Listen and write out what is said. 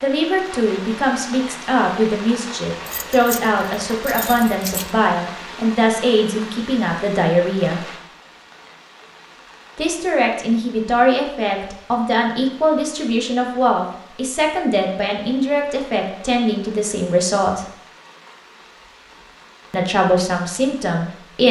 The liver too becomes mixed up with the mischief, throws out a superabundance of bile, and thus aids in keeping up the diarrhea. This direct inhibitory effect of the unequal distribution of wealth is seconded by an indirect effect tending to the same result. A troublesome symptom